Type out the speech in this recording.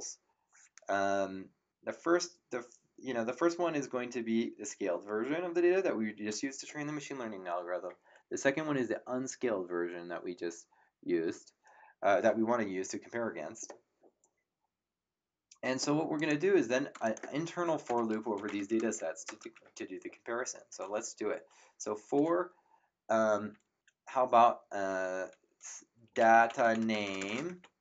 The first one is going to be the scaled version of the data that we just used to train the machine learning algorithm. The second one is the unscaled version that we just used, that we want to use to compare against. And so what we're going to do is then an internal for loop over these data sets to do the comparison. So let's do it. So for, how about data name